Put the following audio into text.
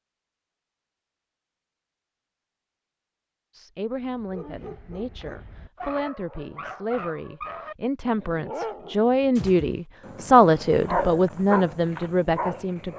Abraham Lincoln, nature, philanthropy, slavery, intemperance, joy and duty, solitude, but with none of them did Rebecca seem to